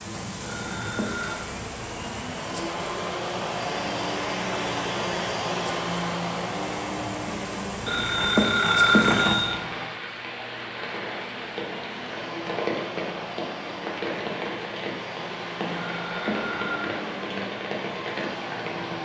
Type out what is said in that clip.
(no speech)